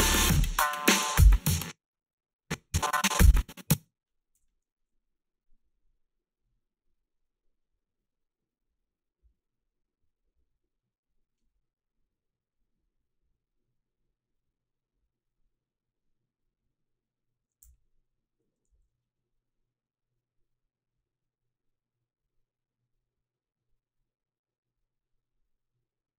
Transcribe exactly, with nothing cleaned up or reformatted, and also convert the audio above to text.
(no speech)